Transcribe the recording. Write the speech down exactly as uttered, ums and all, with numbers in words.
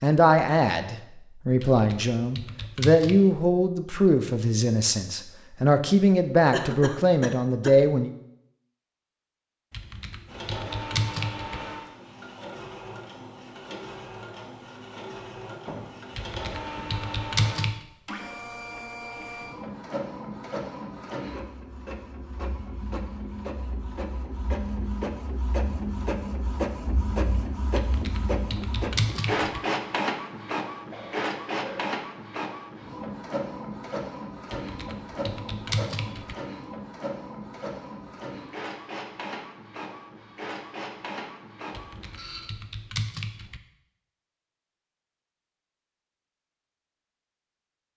"And I add," replied Joam, "that you hold the proof of his innocence, and are keeping it back to proclaim it on the day when you..."